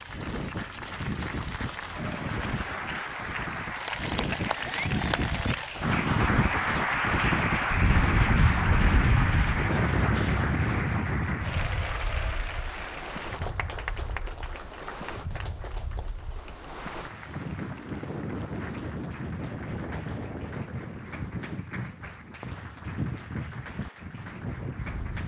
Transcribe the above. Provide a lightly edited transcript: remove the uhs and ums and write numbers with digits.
(no speech)